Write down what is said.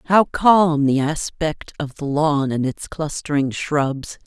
How calm the aspect of the lawn and its clustering shrubs,